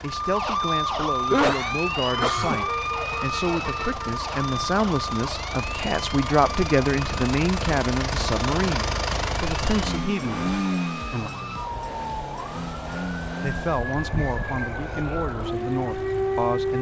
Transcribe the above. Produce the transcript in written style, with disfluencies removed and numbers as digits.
A stealthy glance below revealed no guard in sight, and so with the quickness and the soundlessness of cats we dropped together into the main cabin of the submarine. For the prince immediately. They fell once more upon the weakened warriors of the North. Pause and